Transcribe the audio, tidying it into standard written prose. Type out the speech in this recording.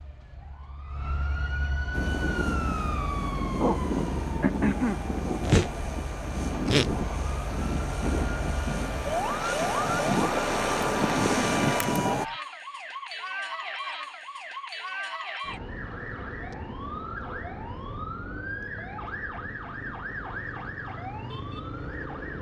(no speech)